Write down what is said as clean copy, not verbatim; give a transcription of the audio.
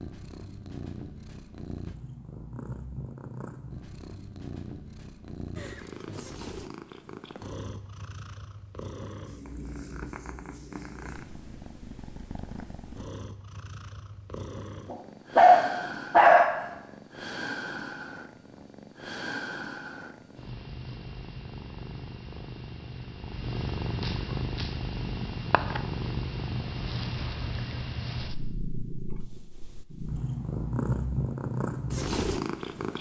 (no speech)